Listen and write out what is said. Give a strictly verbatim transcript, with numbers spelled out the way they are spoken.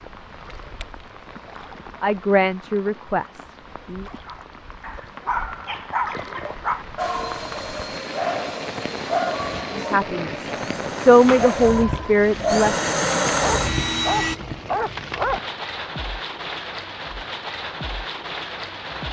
I grant your request. Happiness. So may the Holy Spirit bless you.